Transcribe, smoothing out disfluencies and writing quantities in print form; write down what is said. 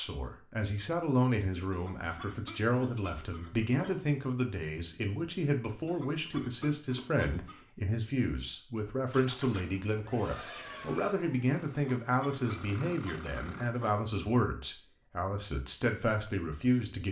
As he sat alone in his room after Fitzgerald had left him, began to think of the days in which he had before wished to assist his friend in his views with reference to Lady Glencora. Or rather, he began to think of Alice's behaviour then, and of Alice's words. Alice had steadfastly refused to give